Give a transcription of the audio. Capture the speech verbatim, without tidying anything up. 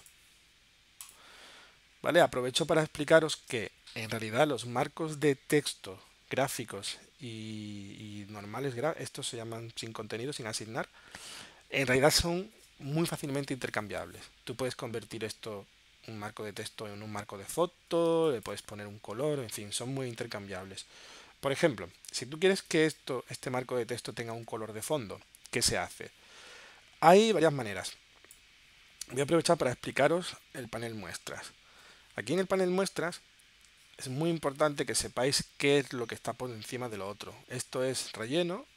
Vale, aprovecho para explicaros que en realidad los marcos de texto gráficos y, y normales, estos se llaman sin contenido, sin asignar, en realidad son muy fácilmente intercambiables. Tú puedes convertir esto, un marco de texto, en un marco de foto, le puedes poner un color, en fin, son muy intercambiables. Por ejemplo, si tú quieres que esto, este marco de texto tenga un color de fondo, ¿qué se hace? Hay varias maneras. Voy a aprovechar para explicaros el panel muestras. Aquí en el panel muestras es muy importante que sepáis qué es lo que está por encima de lo otro. Esto es relleno